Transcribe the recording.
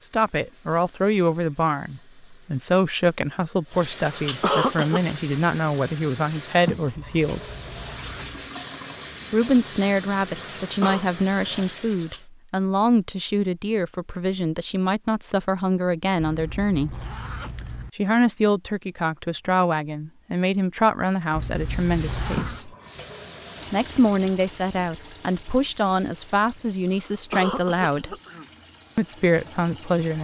"Stop it, or I'll throw you over the barn," and so shook and hustled poor Stuffy that for a minute he did not know whether he was on his head or his heels. Reuben snared rabbits that she might have nourishing food, and longed to shoot a deer for provision that she might not suffer hunger again on their journey. She harnessed the old turkey cock to a straw wagon, and made him trot round the house at a tremendous pace. Next morning they set out, and pushed on as fast as Eunice's strength allowed. Good Spirit found pleasure in